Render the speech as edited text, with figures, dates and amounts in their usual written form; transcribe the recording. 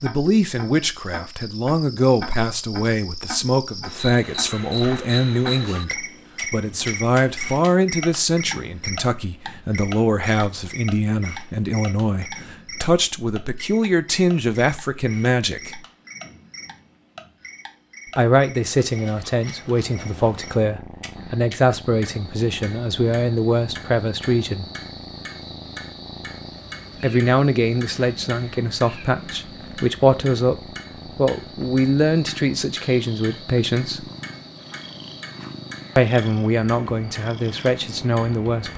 The belief in witchcraft had long ago passed away with the smoke of the faggots from Old and New England, but it survived far into this century in Kentucky and the lower halves of Indiana and Illinois, touched with a peculiar tinge of African magic. Ironically sitting in our tent, waiting for the fog to clear, an exasperating position as we are in the worst creviced region. Every now and again the sledge sank in a soft patch, which brought us up, but we learned to treat such occasions with patience. Pray heaven we are not going to have this wretched snow in the worst